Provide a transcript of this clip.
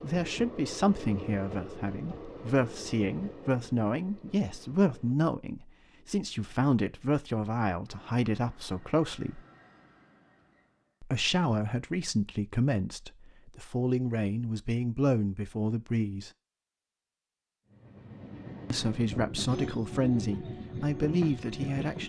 There should be something here worth having, worth seeing, worth knowing. Yes, worth knowing. Since you found it, worth your while to hide it up so closely. A shower had recently commenced. The falling rain was being blown before the breeze. Of his rhapsodical frenzy, I believe that he had actually